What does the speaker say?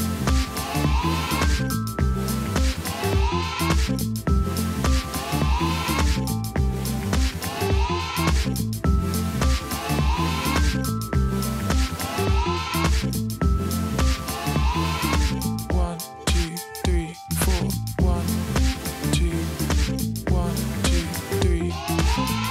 (no speech)